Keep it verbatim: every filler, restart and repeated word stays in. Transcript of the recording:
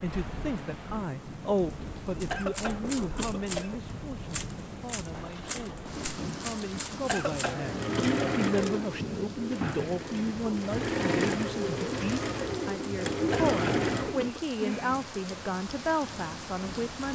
And to think that I oh, but if you only knew how many misfortunes have fallen on my head, and how many troubles I have had! Remember how she opened the door for you one night, and gave you something to eat?" "My dear boy, when he and Elsie had gone to Belfast on a whit money.